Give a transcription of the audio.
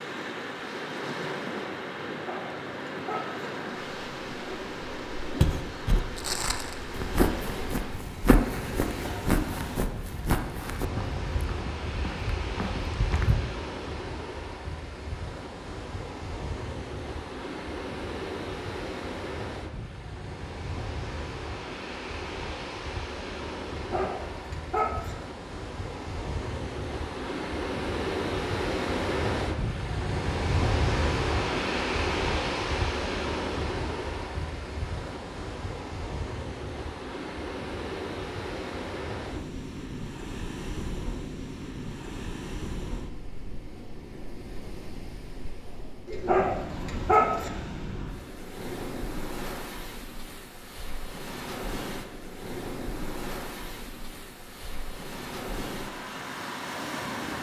(no speech)